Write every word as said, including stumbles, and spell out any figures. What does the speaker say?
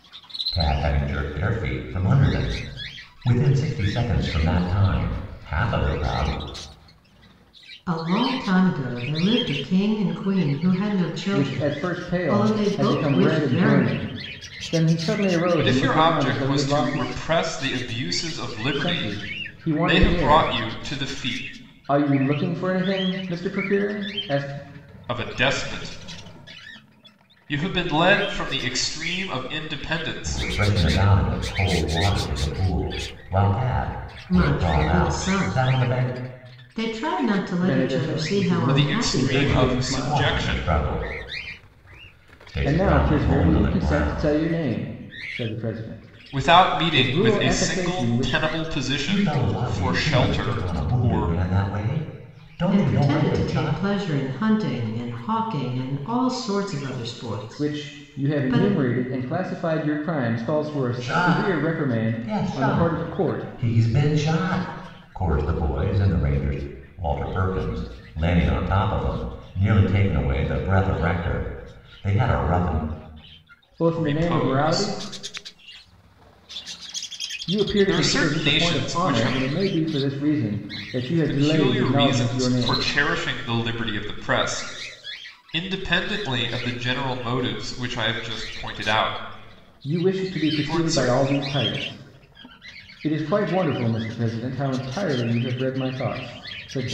Pat having jerked their feet from under them. Within sixty seconds from that time, half of the crowd. A long time ago, there lived a king and queen who had no children. Which at first pale had become red and burning. Then he suddenly arose. But if your object was to repress the abuses of liberty, they have brought you to the feet. Are you looking for anything, Mister Procurator? Asked of a despot. You have been led from the extreme of independence. Drinking a gallon of cold water from the pool, while Pat, who had gone out, sat on the bank. They tried not to let each other see how unhappy the extreme of subjection. And now, it is written you consent to tell your name, said the President. Without meeting with a single tenable position for shelter or... And pretended to take pleasure in hunting and hawking and all sorts of other sports. Which you have enumerated and classified your crimes calls for a severe reprimand yes, on the part of the court. He's been shot, chorused the boys and the Rangers. Walter Perkins, landing on top of them, nearly taking away the breath of Rector. They had a roughing. Both in the name of morality, you appear to consider this a point of honor, and it may be for this reason that you have delayed the acknowledgement of your name. For cherishing the liberty of the press, independently of the general motives which I have just pointed out. You wish it to be preceded by all these titles. It is quite wonderful, Mister President, how entirely you have read my thoughts.